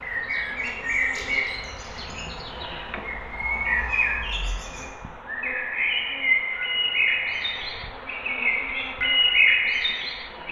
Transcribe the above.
(no speech)